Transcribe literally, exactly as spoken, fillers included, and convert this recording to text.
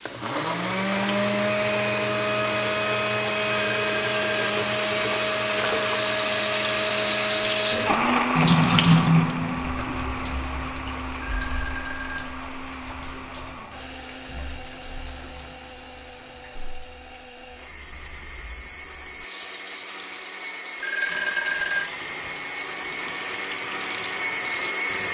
(no speech)